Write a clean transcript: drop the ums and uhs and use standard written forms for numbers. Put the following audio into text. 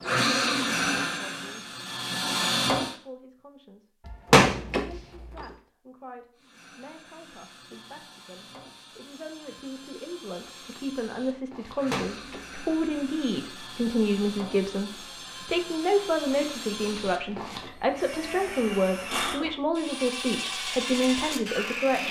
for his conscience. He slapped and cried, "Mea culpa," with baptism. It is only that he was too indolent to keep an unassisted conscience. "Forward indeed," continued Mrs. Gibson, taking no further notice of the interruption, except to strengthen the words, to which Molly's little speech had been intended as a correction.